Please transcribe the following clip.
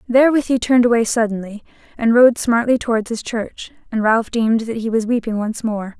Therewith he turned away suddenly, and rode smartly towards his church, and Ralph deemed that he was weeping once more.